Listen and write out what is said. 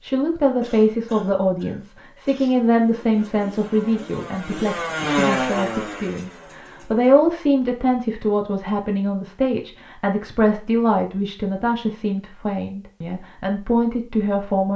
She looked at the faces of the audience, seeking in them the same sense of ridicule and perplexity she herself experienced, but they all seemed attentive to what was happening on the stage and expressed delight which to Natásha seemed feigned, and pointed to her former